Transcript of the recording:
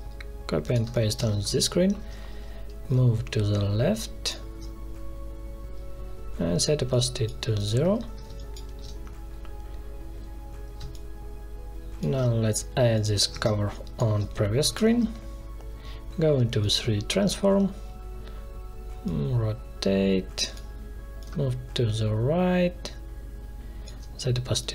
Copy and paste on this screen, move to the left and set opacity to 0. Now let's add this cover on previous screen. Go into 3D transform, rotate, move to the right, set opacity